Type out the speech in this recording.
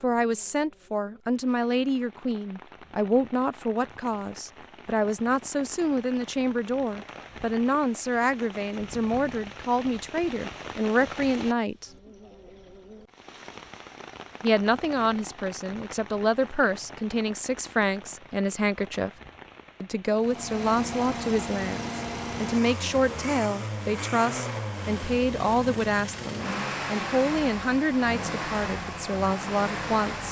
For I was sent for unto my lady your queen, I wot not for what cause. But I was not so soon within the chamber door, but anon Sir Agravaine and Sir Mordred called me traitor and recreant knight. He had nothing on his person except a leather purse containing 6 francs and his handkerchief, to go with Sir Launcelot to his lands. And to make short tale, they trussed and paid all that would ask them, and wholly 100 knights departed with Sir Launcelot at once.